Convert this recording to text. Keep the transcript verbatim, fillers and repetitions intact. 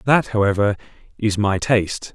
That, however, is my taste.